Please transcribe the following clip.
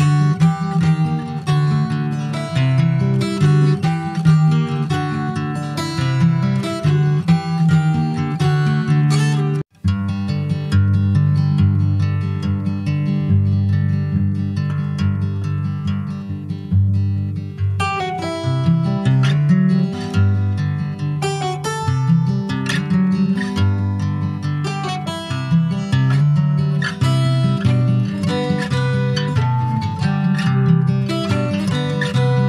(no speech)